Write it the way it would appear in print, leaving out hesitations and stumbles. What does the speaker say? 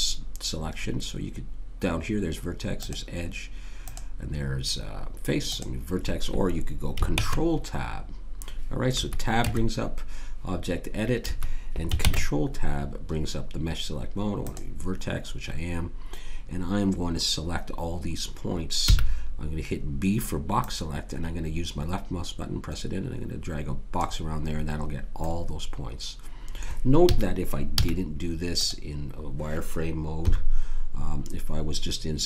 selection. So you could, down here there's vertex, there's edge, and there's face, vertex, or you could go Control Tab. All right, so Tab brings up Object Edit, and Control Tab brings up the Mesh Select mode. I want to be vertex, which I am, and I'm going to select all these points. I'm going to hit B for box select, and I'm going to use my left mouse button, press it in, and I'm going to drag a box around there, and that'll get all those points. Note that if I didn't do this in a wireframe mode, if I was just in